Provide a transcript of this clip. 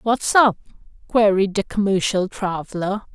"What's up?" queried the commercial traveler.